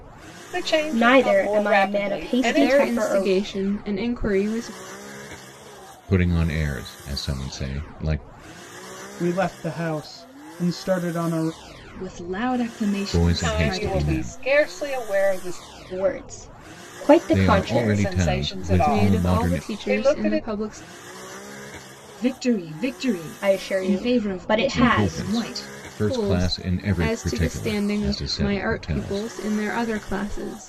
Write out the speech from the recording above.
Neither am I a man of hasty temper. Instigation and inquiry was putting on airs, as some would say, like we left the house and started on our with loud acclamations. Boys in haste. You will be scarcely aware of the words. Quite the contrary. Sensations at all. With all the teachers in the public. Victory, victory! I assure you, in favor of, but it has white. First class in every as particular, to the standing of my art pupils in their other classes.